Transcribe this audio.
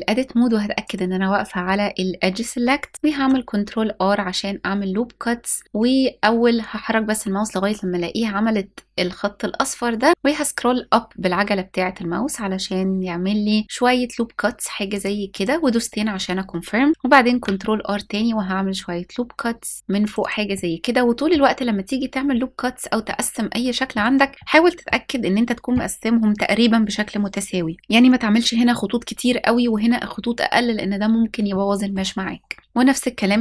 edit mode وهتأكد ان انا واقفة على ال edge select وهعمل Ctrl R عشان اعمل loop cuts. واول هحرك بس الماوس لغاية لما الاقيها عملت الخط الاصفر ده وهسكرول اب بالعجلة بتاعة الماوس علشان يعمل لي شوية loop cuts حاجة زي كده ودوستين عشان اكونفيرم وبعدين Ctrl R تاني وهعمل شوية loop cuts من فوق حاجة زي كده. وطول الوقت لما تيجي تعمل loop cuts او تقسم اي شكل عندك حاول تتأكد ان انت تكون مقسمهم تقريبا بشكل متساوي، يعني ما تعملش هنا خطوط كتير قوي وهنا خطوط اقل لان ده ممكن يبوظ الماش معاك. ونفس الكلام